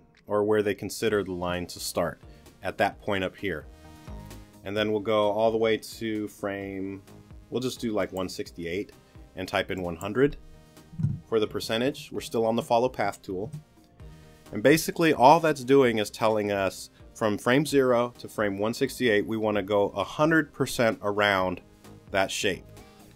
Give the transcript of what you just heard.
or where they consider the line to start, at that point up here. And then we'll go all the way to frame, we'll just do like 168 and type in 100 for the percentage. We're still on the follow path tool. And basically all that's doing is telling us from frame 0 to frame 168, we want to go 100% around that shape.